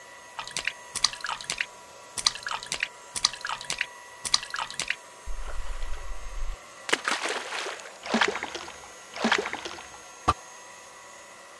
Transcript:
(no speech)